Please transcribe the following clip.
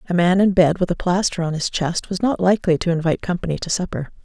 A man in bed with a plaster on his chest was not likely to invite company to supper.